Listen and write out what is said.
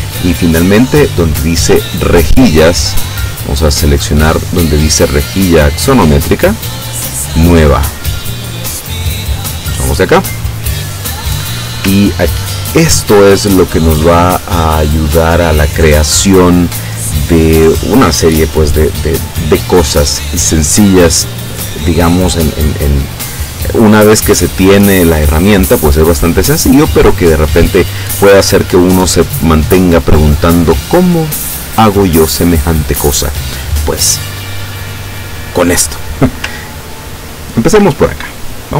Y finalmente, donde dice rejillas, vamos a seleccionar donde dice rejilla axonométrica nueva. Vamos de acá. Y aquí, esto es lo que nos va a ayudar a la creación de una serie pues de cosas sencillas, digamos, una vez que se tiene la herramienta, pues es bastante sencillo, pero que de repente puede hacer que uno se mantenga preguntando ¿cómo hago yo semejante cosa? Pues con esto. Empecemos por acá.